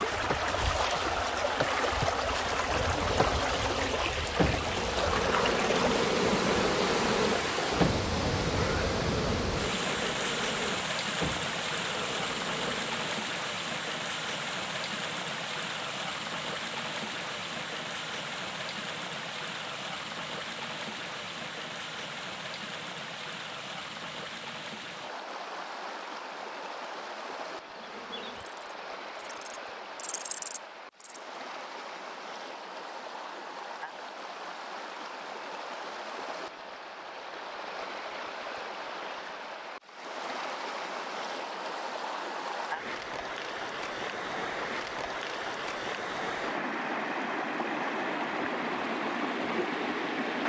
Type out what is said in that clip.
(no speech)